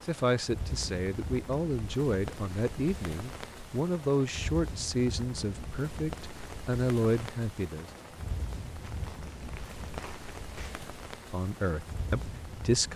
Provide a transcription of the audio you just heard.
Suffice it to say that we all enjoyed on that evening one of those short seasons of perfect, unalloyed happiness on earth.